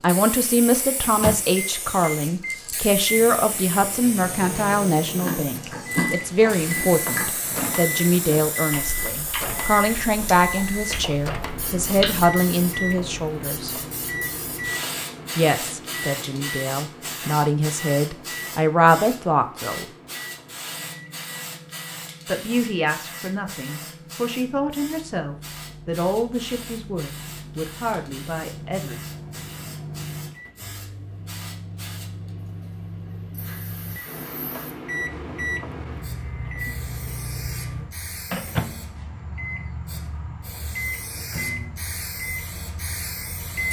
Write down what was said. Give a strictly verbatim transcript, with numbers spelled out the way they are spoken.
I want to see Mister Thomas H. Carling, cashier of the Hudson Mercantile National Bank. It's very important, said Jimmie Dale earnestly. Carling shrank back into his chair, his head huddling into his shoulders. Yes, said Jimmie Dale, nodding his head. I rather thought so. But Beauty asked for nothing, for she thought in herself that all the ship was worth would hardly buy everything.